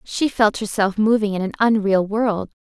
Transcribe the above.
She felt herself moving in an unreal world.